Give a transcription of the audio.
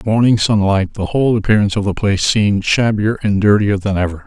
Morning sunlight, the whole appearance of the place seemed shabbier and dirtier than ever.